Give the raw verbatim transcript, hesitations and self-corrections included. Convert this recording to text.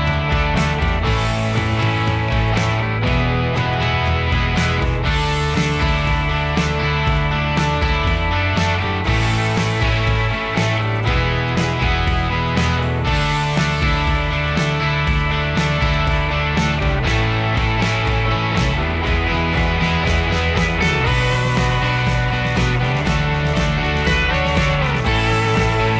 (no speech)